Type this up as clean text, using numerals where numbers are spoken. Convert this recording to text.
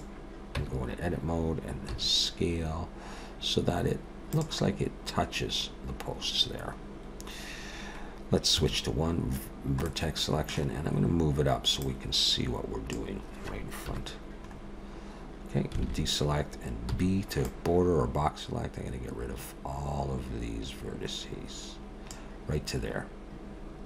and go into edit mode and then scale so that it looks like it touches the posts there. Let's switch to one vertex selection, and I'm going to move it up so we can see what we're doing right in front. Okay, deselect and B to border or box select. I'm going to get rid of all of these vertices right to there.